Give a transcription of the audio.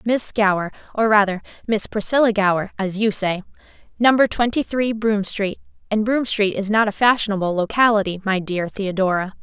Miss Gower, or rather, Miss Priscilla Gower, as you say. Number 23 Broome Street. And Broome Street is not a fashionable locality, my dear Theodora.